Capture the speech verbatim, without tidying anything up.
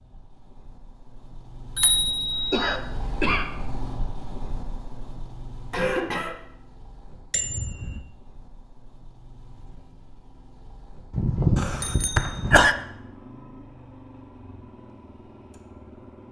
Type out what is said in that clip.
(no speech)